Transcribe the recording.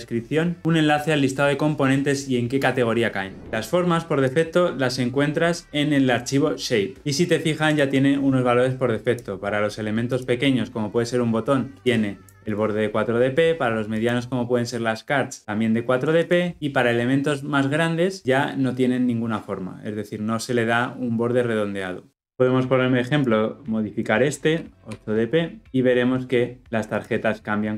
descripción un enlace al listado de componentes y en qué categoría caen. Las formas por defecto las encuentras en el archivo shape y si te fijan ya tiene unos valores por defecto. Para los elementos pequeños como puede ser un botón tiene el borde de 4dp, para los medianos como pueden ser las cards también de 4dp y para elementos más grandes ya no tienen ninguna forma, es decir, no se le da un borde redondeado. Podemos por ejemplo modificar este 8dp y veremos que las tarjetas cambian